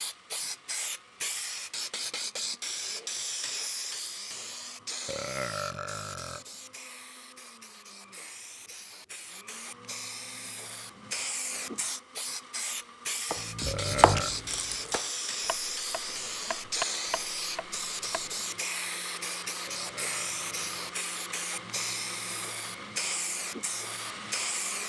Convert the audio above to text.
(no speech)